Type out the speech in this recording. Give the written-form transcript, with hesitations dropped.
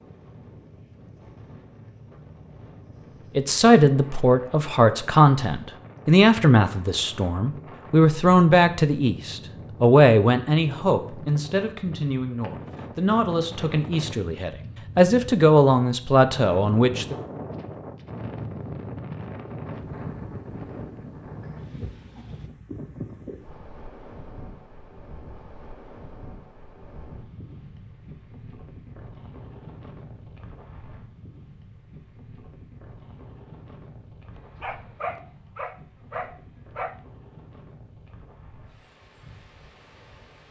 It cited the port of Heart's content. In the aftermath of this storm, we were thrown back to the east. Away went any hope. Instead of continuing north, the Nautilus took an easterly heading, as if to go along this plateau on which the